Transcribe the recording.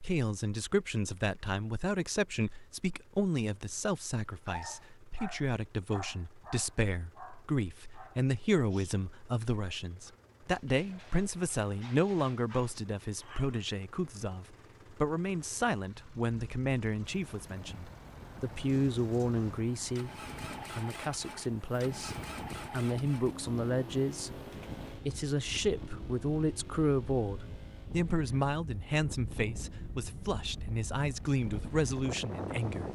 Tales and descriptions of that time, without exception, speak only of the self-sacrifice, patriotic devotion, despair, grief, and the heroism of the Russians. That day, Prince Vasily no longer boasted of his protege Kutuzov, but remained silent when the commander-in-chief was mentioned. The pews are worn and greasy, and the cassocks in place, and the hymn books on the ledges. It is a ship with all its crew aboard. The Emperor's mild and handsome face was flushed, and his eyes gleamed with resolution and anger.